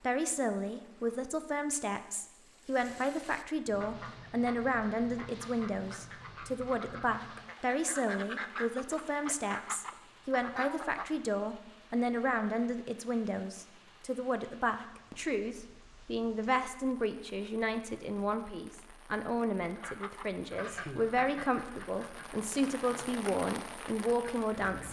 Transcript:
Very slowly, with little firm steps, he went by the factory door and then around under its windows, to the wood at the back. Very slowly, with little firm steps, he went by the factory door and then around under its windows, to the wood at the back. Trews, being the vest and breeches united in one piece and ornamented with fringes, were very comfortable and suitable to be worn in walking or dancing.